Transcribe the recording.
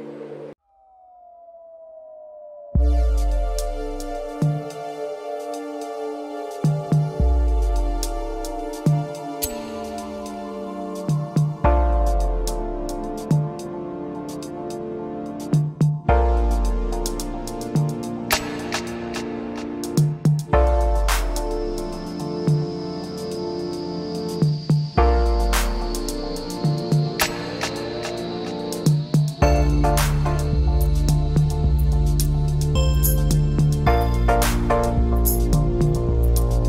(no speech)